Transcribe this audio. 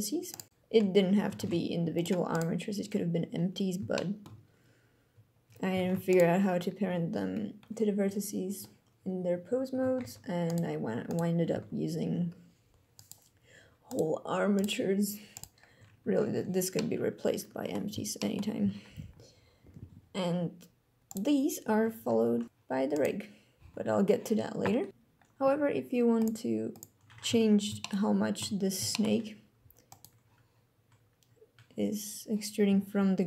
It didn't have to be individual armatures, it could have been empties, but I didn't figure out how to parent them to the vertices in their pose modes, and I winded up using whole armatures. Really, this could be replaced by empties anytime. And these are followed by the rig, but I'll get to that later. However, if you want to change how much this snake is extruding from the